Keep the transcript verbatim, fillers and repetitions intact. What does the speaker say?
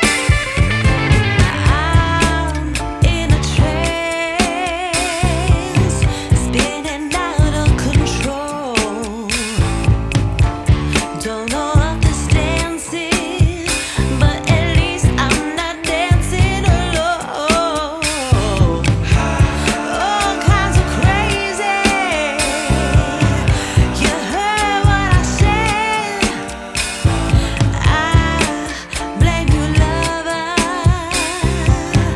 (no speech)